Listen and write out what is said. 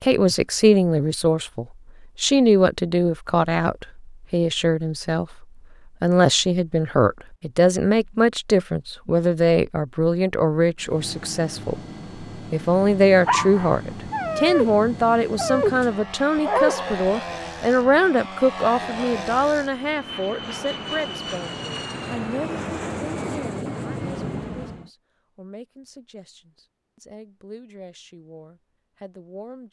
Kate was exceedingly resourceful. She knew what to do if caught out, he assured himself, unless she had been hurt. It doesn't make much difference whether they are brilliant or rich or successful, if only they are true-hearted. Tinhorn thought it was some kind of a Tony Cuspidor, and a roundup cook offered me $1.50 for it to set bread spoons. I never think of business or making suggestions. This egg blue dress she wore had the warm